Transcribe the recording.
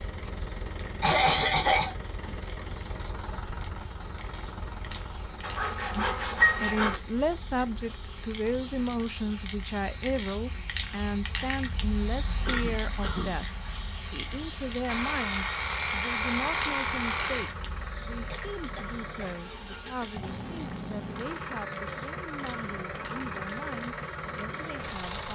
It is less subject to those emotions which are evil, and stands in less fear of death. Into their minds they do not make a mistake. They seem to do so because it seems that they have the same language in their minds as they have